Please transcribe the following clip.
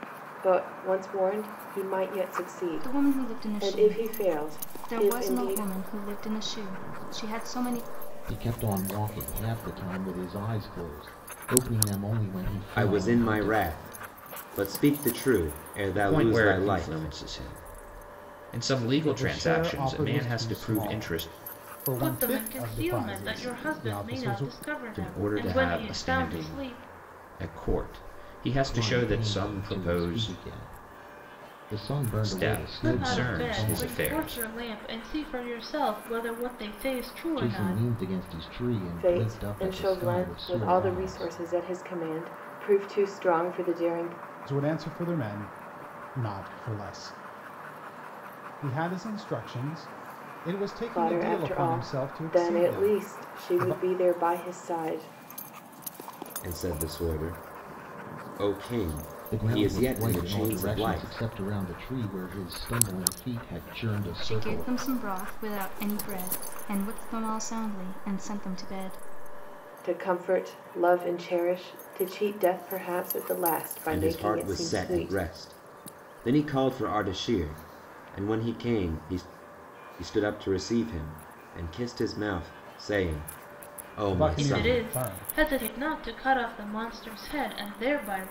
But once warned, he might yet succeed. The woman who lived in a shoe. And if he fails, there was an old woman who lived in a shoe. She had so many... He kept on walking half the time with his eyes closed, opening them only when he fell. I was in my wrath, but speak the truth, ere thou lose thy life. Influences him. In some legal transactions, a man has to prove interest. Put them in concealment that your husband may not discover him. In order to have a standing at court, he has to show that some proposed step concerns his affairs. Torch your lamp and see for yourself whether what they say is true or not. Fate and Chauvelin, with all the resources at his command, proved too strong for the daring. So would answer for their men, not for less. He had his instructions. It was taking a deal upon himself to exceed them. Then at least she would be there by his side. And said the sworder, O king, he is yet in the chains of life. Except around the tree where his stumbling feet had churned a circle. She gave them some broth without any bread, and whipped them all soundly, and sent them to bed. To comfort, love, and cherish, to cheat death perhaps at the last by making it seem sweet. And his heart was set at rest. Then he called for Ardashir, and when he came, he stood up to receive him, and kissed his mouth, saying, O my son, hesitate not to cut off the monster's head, and thereby